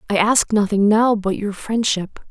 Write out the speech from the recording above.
I ask nothing now but your friendship.